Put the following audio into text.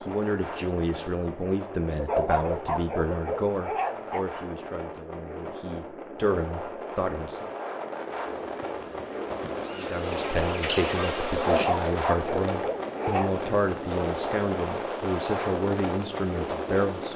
He wondered if Julius really believed the men at the ballot to be Bernard Gore, or if he was trying to learn what he, Durham, thought himself. Putting down his pen and taking up a position on the hearthrug, he looked hard at the young scoundrel, who was such a worthy instrument of Barrow's.